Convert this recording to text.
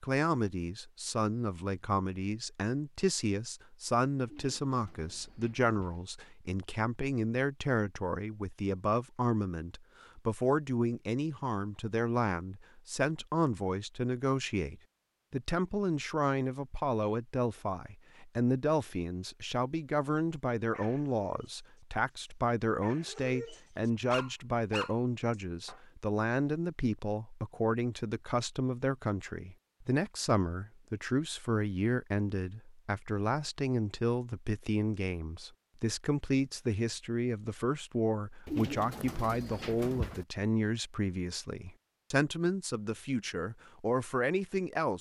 Cleomedes, son of Lycomedes, and Tisias, son of Tisimachus, the generals, encamping in their territory with the above armament, before doing any harm to their land, sent envoys to negotiate. The temple and shrine of Apollo at Delphi, and the Delphians shall be governed by their own laws, taxed by their own state, and judged by their own judges, the land and the people, according to the custom of their country. The next summer, the truce for a year ended, after lasting until the Pythian Games. This completes the history of the first war, which occupied the whole of the 10 years previously. Sentiments of the future, or for anything else